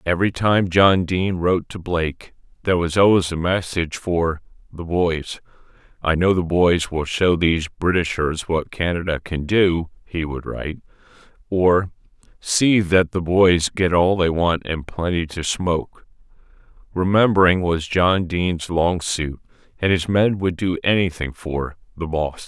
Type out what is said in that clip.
Every time John Dean wrote to Blake, there was always a message for the boys. "I know the boys will show these Britishers what Canada can do," he would write, or "see that the boys get all they want and plenty to smoke." Remembering was John Dean's long suit, and his men would do anything for the boss.